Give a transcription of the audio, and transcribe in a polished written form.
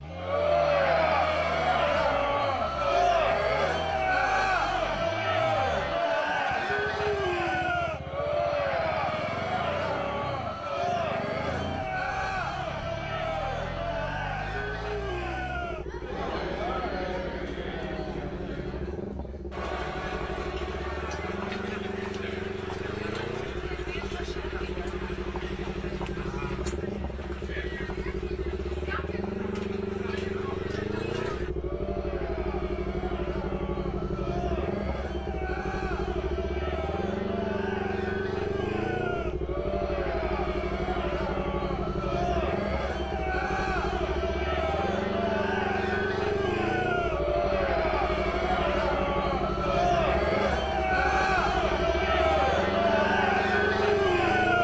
(no speech)